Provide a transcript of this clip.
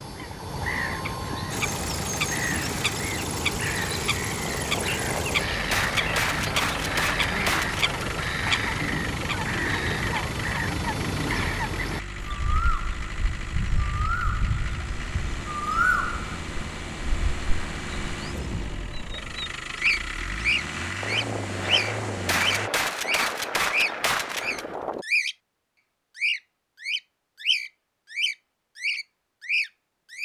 (no speech)